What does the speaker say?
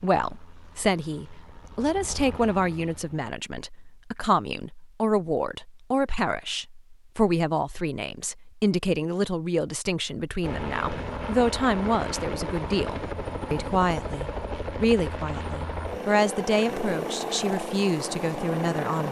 "Well," said he, "let us take one of our units of management, a commune, or a ward, or a parish, for we have all 3 names, indicating the little real distinction between them now, though time was there was a good deal." Very quietly, really quietly, for as the day approached she refused to go through another